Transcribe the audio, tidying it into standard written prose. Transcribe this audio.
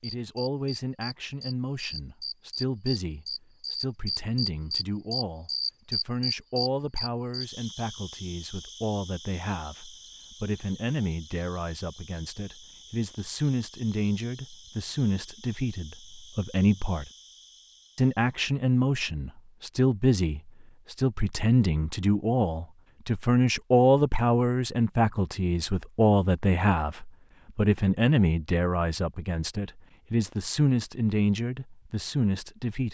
It is always in action and motion, still busy, still pretending to do all, to furnish all the powers and faculties with all that they have. But if an enemy dare rise up against it, it is the soonest endangered, the soonest defeated, of any part. In action and motion, still busy, still pretending to do all, to furnish all the powers and faculties with all that they have. But if an enemy dare rise up against it, it is the soonest endangered, the soonest defeated.